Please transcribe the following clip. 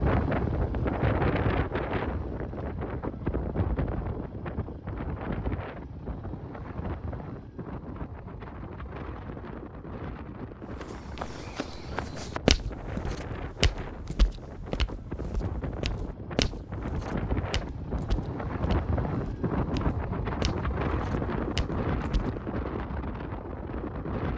(no speech)